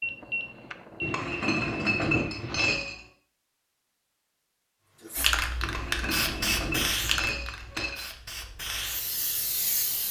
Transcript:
(no speech)